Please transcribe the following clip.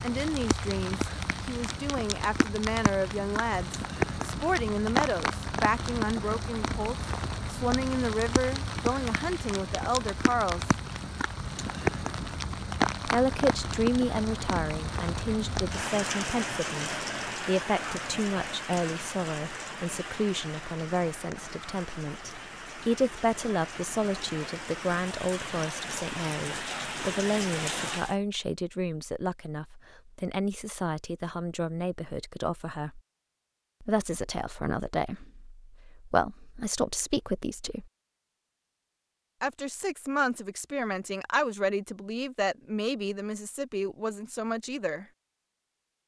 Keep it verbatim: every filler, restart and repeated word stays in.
And in these dreams, he was doing after the manner of young lads, sporting in the meadows, backing unbroken colts, swimming in the river, going a-hunting with the elder carles. Delicate, dreamy and retiring, and tinged with a certain pensiveness, the effect of too much early sorrow and seclusion upon a very sensitive temperament. Edith better loved the solitude of the grand old forest of Saint Mary's, or the loneliness of her own shaded rooms at Luckenough, than any society the humdrum neighbourhood could offer her. But that is a tale for another day. Well, I stopped to speak with these two. After six months of experimenting, I was ready to believe that maybe the Mississippi wasn't so much either.